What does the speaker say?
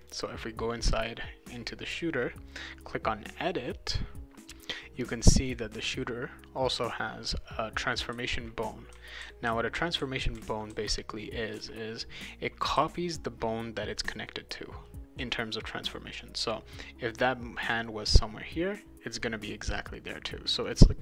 So if we go inside into the shooter, click on edit, you can see that the shooter also has a transformation bone. Now what a transformation bone basically is it copies the bone that it's connected to in terms of transformation. So if that hand was somewhere here, it's going to be exactly there too. So it's like